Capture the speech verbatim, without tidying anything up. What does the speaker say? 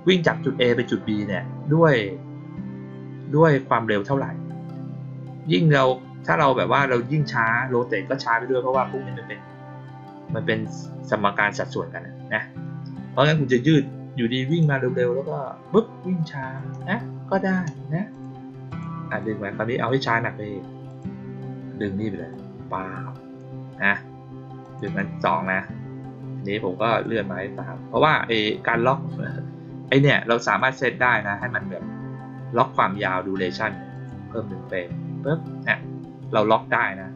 วิ่งจากจุด A ไปจุด B เนี่ยด้วยด้วยความเร็วเท่าไหร่ยิ่งเราถ้าเราแบบว่าเรายิ่งช้าโรเตทก็ช้าไปด้วยเพราะว่าพวกนี้มันเป็นมันเป็นสมการสัดส่วนกันนะเพราะงั้นคุณจะยืดอยู่ดีวิ่งมาเร็วๆแล้วก็ปุ๊บวิ่งช้านะก็ได้นะอ่ะดึงมาคราวนี้เอาให้ช้าหนักไปดึงนี่ไปเลยป้าบนะดึงนั้นสองนะทีนี้ผมก็เลื่อนมาให้สามเพราะว่าไอการล็อกไอเนี่ยเราสามารถเซตได้นะให้มันแบบล็อกความยาวดูเรชั่นเพิ่มหนึ่งเฟรมปุ๊บเนี่ยเราล็อกได้นะ